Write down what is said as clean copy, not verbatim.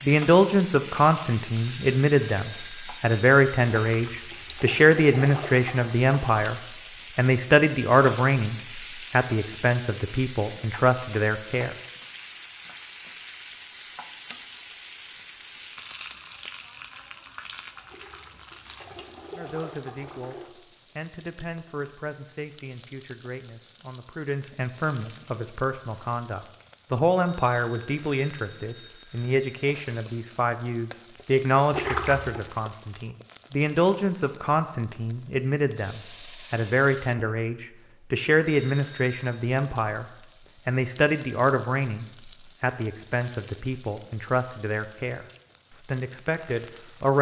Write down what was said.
The indulgence of Constantine admitted them, at a very tender age, to share the administration of the empire, and they studied the art of reigning at the expense of the people entrusted to their care. Are those of his equals, and to depend for his present safety and future greatness on the prudence and firmness of his personal conduct. The whole empire was deeply interested in the education of these 5 youths, the acknowledged successors of Constantine. The indulgence of Constantine admitted them, at a very tender age, to share the administration of the empire, and they studied the art of reigning at the expense of the people entrusted to their care. And expected a